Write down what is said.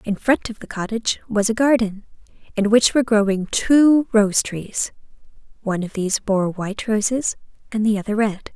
In front of the cottage was a garden, in which were growing 2 rose trees. One of these bore white roses, and the other red.